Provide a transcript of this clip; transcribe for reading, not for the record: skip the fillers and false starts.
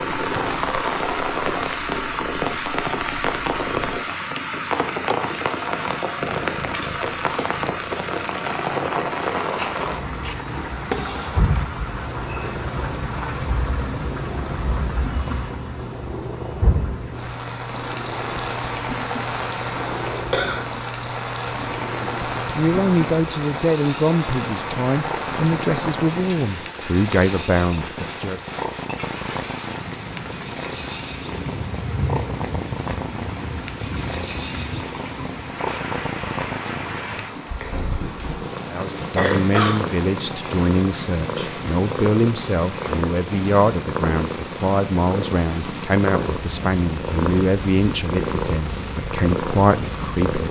We'll only go to the dead and gone people's time when the dresses were worn. Who gave a bound? Roused a dozen men in the village to join in the search, and old Bill himself, who knew every yard of the ground for 5 miles round, came out with the spaniel, who knew every inch of it for 10, but came quietly creeping